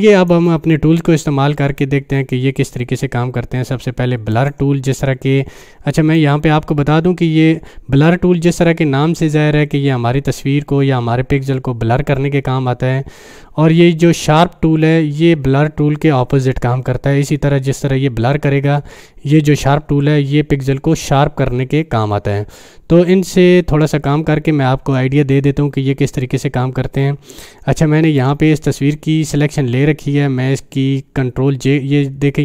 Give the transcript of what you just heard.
ये अब हम अपने टूल्स को इस्तेमाल करके देखते हैं कि ये किस तरीके से काम करते हैं। सबसे पहले ब्लर टूल, जिस तरह के अच्छा मैं यहाँ पे आपको बता दूं कि ये ब्लर टूल जिस तरह के नाम से ज़ाहिर है कि ये हमारी तस्वीर को या हमारे पिक्सल को ब्लर करने के काम आता है। और ये जो शार्प टूल है ये ब्लर टूल के ऑपोजिट काम करता है। इसी तरह जिस तरह ये ब्लर करेगा, ये जो शार्प टूल है ये पिक्सल को शार्प करने के काम आता है। तो इनसे थोड़ा सा काम करके मैं आपको आइडिया दे देता हूँ कि ये किस तरीके से काम करते हैं। अच्छा मैंने यहाँ पे इस तस्वीर की सिलेक्शन ले रखी है, मैं इसकी कंट्रोल J, ये देखें